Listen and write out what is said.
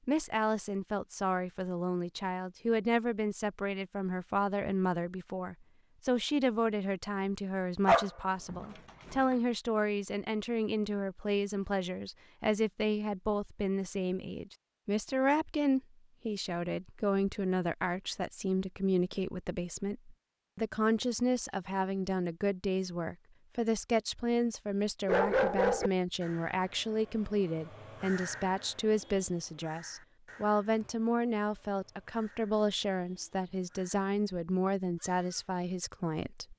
Miss Allison felt sorry for the lonely child who had never been separated from her father and mother before, so she devoted her time to her as much as possible, telling her stories and entering into her plays and pleasures as if they had both been the same age. "Mr. Rapkin!" he shouted, going to another arch that seemed to communicate with the basement. The consciousness of having done a good day's work, for the sketch plans for Mr. Wackerbath's mansion were actually completed and dispatched to his business address, while Ventimore now felt a comfortable assurance that his designs would more than satisfy his client.